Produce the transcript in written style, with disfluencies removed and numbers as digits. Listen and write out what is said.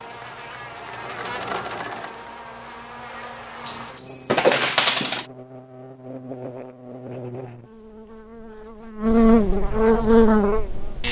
(no speech)